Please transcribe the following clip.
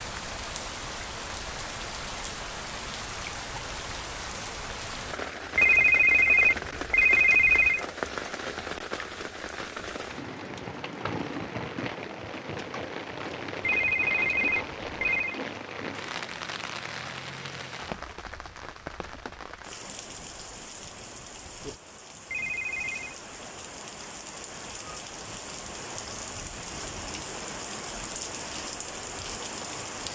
(no speech)